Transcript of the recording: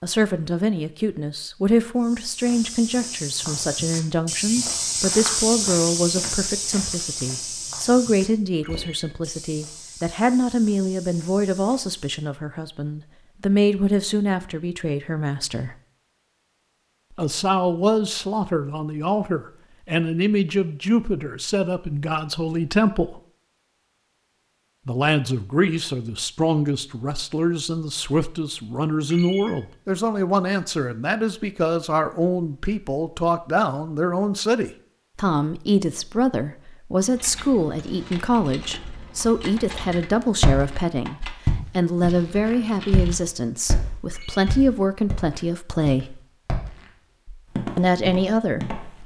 A servant of any acuteness would have formed strange conjectures from such an injunction, but this poor girl was of perfect simplicity. So great indeed was her simplicity, that had not Amelia been void of all suspicion of her husband, the maid would have soon after betrayed her master. A sow was slaughtered on the altar, and an image of Jupiter set up in God's holy temple. The lads of Greece are the strongest wrestlers and the swiftest runners in the world. There's only one answer, and that is because our own people talk down their own city. Tom, Edith's brother, was at school at Eton College, so Edith had a double share of petting, and led a very happy existence, with plenty of work and plenty of play. And at any other,